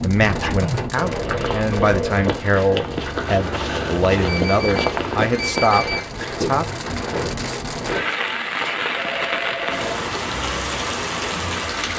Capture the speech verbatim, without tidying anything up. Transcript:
the match went out, and by the time Carol had lighted another, I had stopped top.